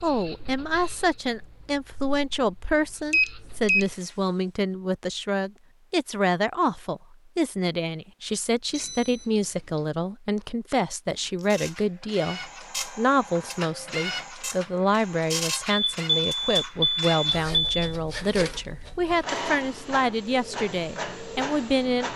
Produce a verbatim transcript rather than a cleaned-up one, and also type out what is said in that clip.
Oh, am I such an influential person?" said Missus Wilmington with a shrug. "It's rather awful, isn't it, Annie?" She said she studied music a little, and confessed that she read a good deal, novels mostly, though the library was handsomely equipped with well-bound general literature. "We had the furnace lighted yesterday, and we've been in